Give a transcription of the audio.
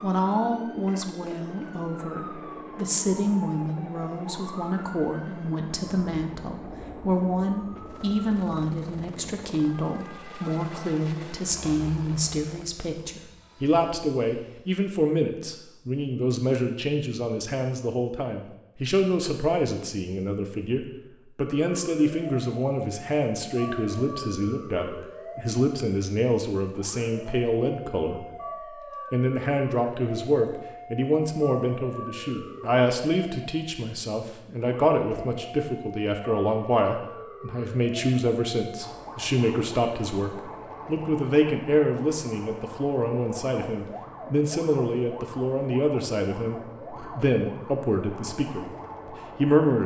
When all was well over, the sitting women rose with one accord and went to the mantel, where one even lighted an extra candle more clearly to scan the mysterious picture. He lapsed away, even for minutes, ringing those measured changes on his hands the whole time. He showed no surprise at seeing another figure, but the unsteady fingers of one of his hands strayed to his lips as he looked at it. His lips and his nails were of the same pale lead color. And then the hand dropped to his work, and he once more bent over the shoot. I asked leave to teach myself, and I got it with much difficulty after a long while, and I have made shoes ever since. The shoemaker stopped his work, looked with a vacant air of listening at the floor on one side of him, then similarly at the floor on the other side of him, then upward at the speaker. He murmured